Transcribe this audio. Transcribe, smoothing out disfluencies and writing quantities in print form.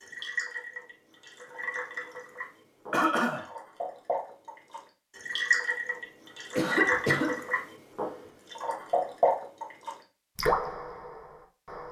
(no speech)